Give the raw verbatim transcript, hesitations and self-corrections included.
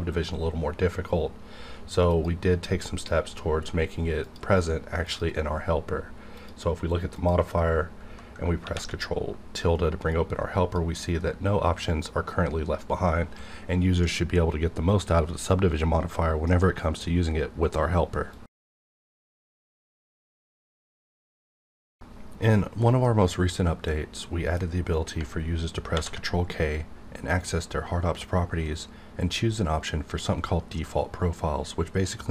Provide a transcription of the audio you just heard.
division a little more difficult. So we did take some steps towards making it present actually in our helper. So if we look at the modifier and we press Control tilde to bring open our helper, we see that no options are currently left behind, and users should be able to get the most out of the subdivision modifier whenever it comes to using it with our helper. In one of our most recent updates, we added the ability for users to press Control K and access their HardOps properties and choose an option for something called default profiles, which basically